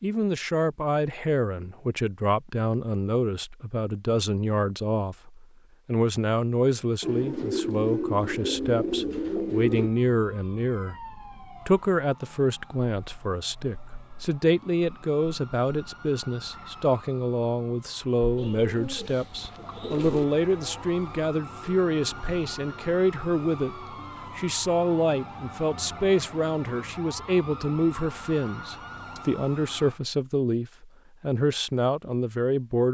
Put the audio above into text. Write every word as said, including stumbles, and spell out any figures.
Even the sharp-eyed heron, which had dropped down unnoticed about a dozen yards off, and was now noiselessly, with slow, cautious steps, wading nearer and nearer, took her at the first glance for a stick. Sedately it goes about its business, stalking along with slow, measured steps. A little later the stream gathered furious pace and carried her with it. She saw light and felt space round her. She was able to move her fins. The under surface of the leaf, and her snout on the very border